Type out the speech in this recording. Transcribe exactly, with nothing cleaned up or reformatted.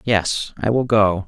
Yes, I will go.